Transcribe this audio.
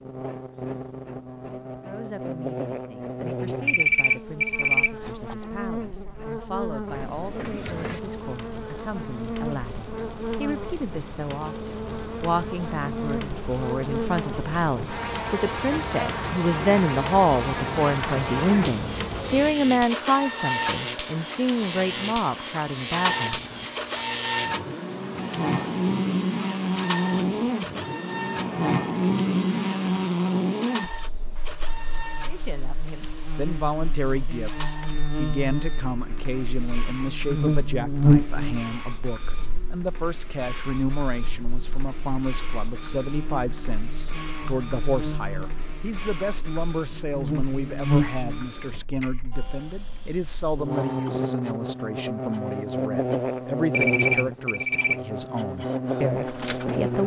rose up immediately, and preceded by the principal officers of his palace, and followed by all the great lords of his court, accompanied Aladdin. He repeated this so often, walking backward and forward in front of the palace, that the princess, who was then in the hall with the 24 windows, hearing a man cry something, and seeing a great mob crowding about him, of him. Then voluntary gifts began to come occasionally in the shape of a jackknife, a ham, a book, and the first cash remuneration was from a farmer's club of 75 cents toward the horse hire. "He's the best lumber salesman we've ever had," Mr. Skinner defended. "It is seldom that he uses an illustration from what he has read. Everything is characteristically his own." Yet the